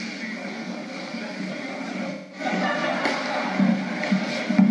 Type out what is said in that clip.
(no speech)